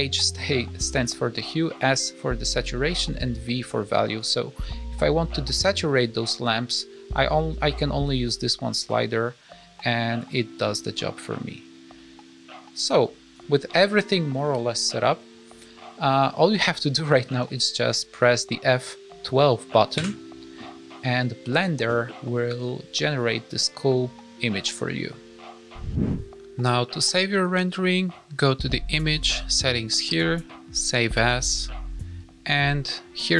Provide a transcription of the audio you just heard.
H stands for the hue, S for the saturation, and V for value. So if I want to desaturate those lamps, I can only use this one slider and it does the job for me. So with everything more or less set up, all you have to do right now is just press the F12 button and Blender will generate this cool image for you. Now to save your rendering, go to the image settings here, save as, and here